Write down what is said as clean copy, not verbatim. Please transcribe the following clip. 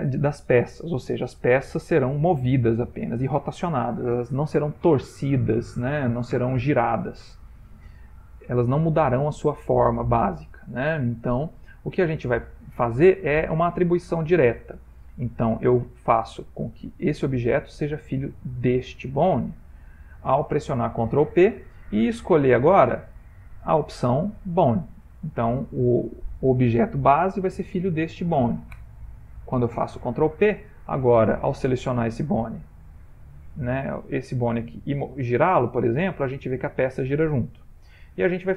das peças, ou seja, as peças serão movidas apenas e rotacionadas, elas não serão torcidas, né? Não serão giradas, elas não mudarão a sua forma básica, né? Então, o que a gente vai fazer é uma atribuição direta. Então, eu faço com que esse objeto seja filho deste bone, ao pressionar Ctrl P e escolher agora a opção bone. Então, o objeto base vai ser filho deste bone. Quando eu faço Ctrl P, agora, ao selecionar esse bone, né, esse bone aqui, e girá-lo, por exemplo, a gente vê que a peça gira junto. E a gente vai